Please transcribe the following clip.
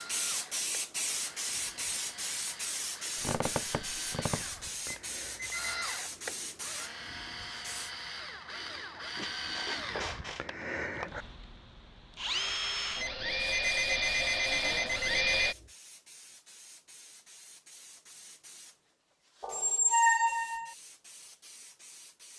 (no speech)